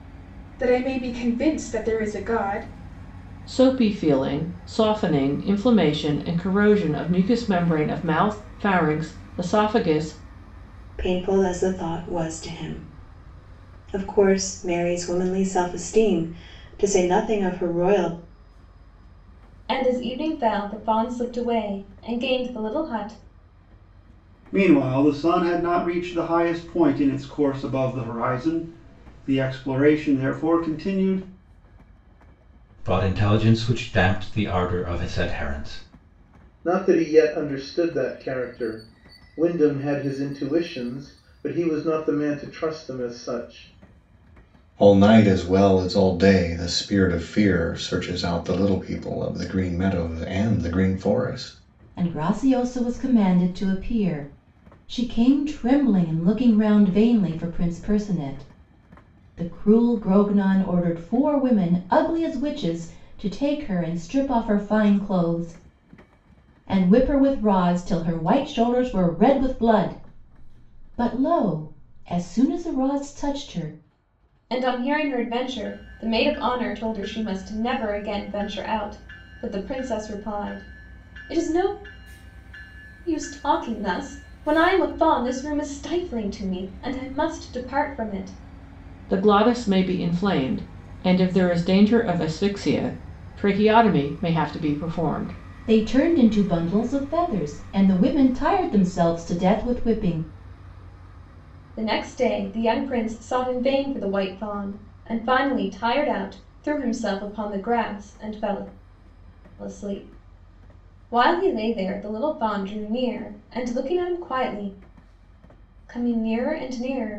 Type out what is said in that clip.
that I may be convinced that there is a God. Soapy feeling, softening, inflammation, and corrosion of mucous membrane of mouth, pharynx, esophagus. Painful as the thought was to him. Of course, Mary's womanly self-esteem, to say nothing of her royal. And as evening fell, the fawn slipped away and gained the little hut. Meanwhile, the sun had not reached the highest point in its course above the horizon. The exploration, therefore, continued, brought intelligence which damped the ardor of his adherents. Not that he yet understood that character. Wyndham had his intuitions, but he was not the man to trust them as such. All night as well as all day, the spirit of fear searches out the little people of the green meadows and the green forest. And Graciosa was commanded to appear. She came trembling and looking round vainly for Prince Percinet. The cruel Grognon ordered 4 women, ugly as witches, to take her and strip off her fine clothes, and whip her with rods till her white shoulders were red with blood. But lo, as soon as the rods touched her, and on hearing her adventure, the maid of honor told her she must never again venture out. But the princess replied, "It is no use talking thus. When I am a fawn, this room is stifling to me, and I must depart from it." The glottis may be inflamed, and if there is danger of asphyxia, tracheotomy may have to be performed. They turned into bundles of feathers, and the women tired themselves to death with whipping. The next day the young prince sought in vain for the white fawn, and finally, tired out, threw himself upon the grass and fell asleep. While he lay there, the little fawn drew near, and looking at him quietly, coming nearer and nearer,